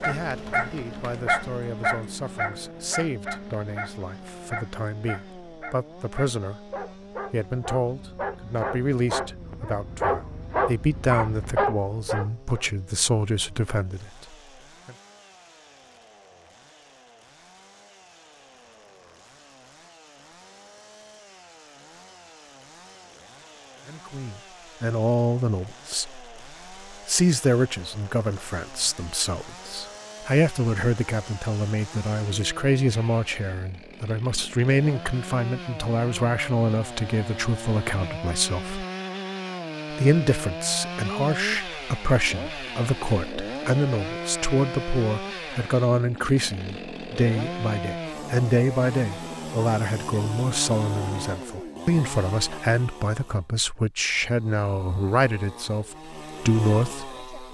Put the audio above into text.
He had, indeed, by the story of his own sufferings, saved Darnay's life for the time being. But the prisoner, he had been told, could not be released without trial. They beat down the thick walls and butchered the soldiers who defended it. And Queen, and all the nobles, seized their riches and governed France themselves. I afterward heard the captain tell the mate that I was as crazy as a March hare, and that I must remain in confinement until I was rational enough to give a truthful account of myself. The indifference and harsh oppression of the court and the nobles toward the poor had gone on increasing day by day, and day by day the latter had grown more sullen and resentful. In front of us, and by the compass, which had now righted itself due north,